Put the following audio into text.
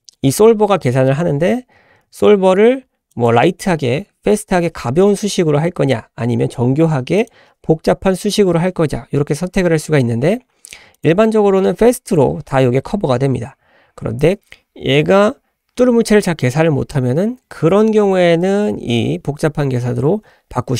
이 솔버가 계산을 하는데 솔버를 뭐 라이트하게, 패스트하게 가벼운 수식으로 할 거냐, 아니면 정교하게 복잡한 수식으로 할 거냐, 이렇게 선택을 할 수가 있는데 일반적으로는 패스트로 다 이게 커버가 됩니다. 그런데 얘가 뚜루뭉치를 잘 계산을 못하면은 그런 경우에는 이 복잡한 계산으로 바꾸시면